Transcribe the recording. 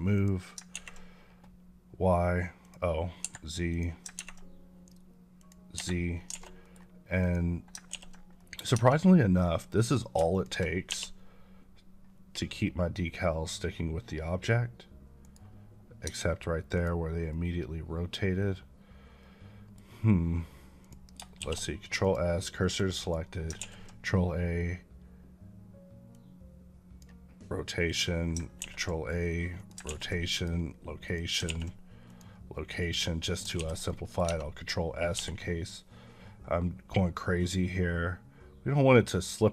move y, z, and surprisingly enough, this is all it takes to keep my decals sticking with the object, except right there where they immediately rotated. Let's see, Control S, cursor is selected, Control A, rotation, Control A, rotation, location, just to simplify it. I'll Control S in case I'm going crazy here. We don't want it to slip